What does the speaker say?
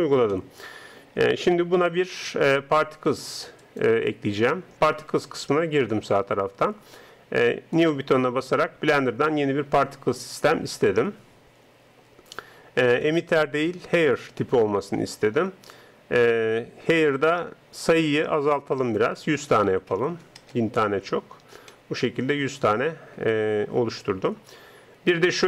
uyguladım. Şimdi buna bir particles ekleyeceğim. Particles kısmına girdim sağ taraftan. New butonuna basarak Blender'dan yeni bir particles sistem istedim. Emitter değil, hair tipi olmasını istedim. Hair'da sayıyı azaltalım biraz. 100 tane yapalım. 1000 tane çok. Bu şekilde 100 tane oluşturdum. Bir de şu